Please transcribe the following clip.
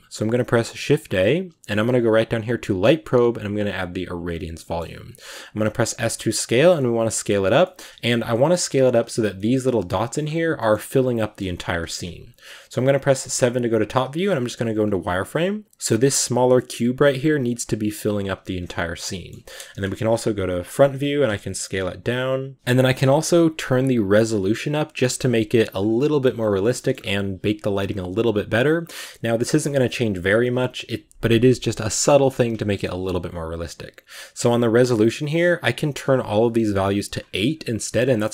So I'm going to press Shift A, and I'm going to go right down here to Light Probe, and I'm going to add the irradiance volume. I'm going to press S to scale, and we want to scale it up, and I want to scale it up so that these little dots in here are filling up the entire scene. So I'm going to press 7 to go to top view, and I'm just going to go into wireframe. So this smaller cube right here needs to be filling up the entire scene. And then we can also go to front view, and I can scale it down. And then I can also turn the resolution up just to make it a little bit more realistic and bake the lighting a little bit better. Now this isn't going to change very much, but it is just a subtle thing to make it a little bit more realistic. So on the resolution here, I can turn all of these values to 8 instead, and that's